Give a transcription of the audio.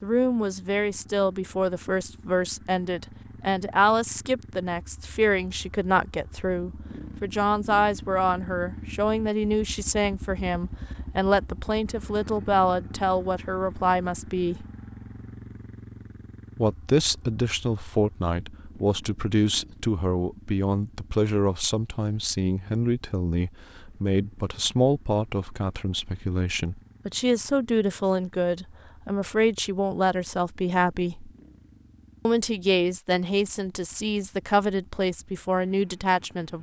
The room was very still before the first verse ended, and Alice skipped the next, fearing she could not get through, for John's eyes were on her, showing that he knew she sang for him, and let the plaintive little ballad tell what her reply must be. What this additional fortnight was to produce to her beyond the pleasure of sometimes seeing Henry Tilney made but a small part of Catherine's speculation. But she is so dutiful and good, I'm afraid she won't let herself be happy. A moment he gazed, then hastened to seize the coveted place before a new detachment of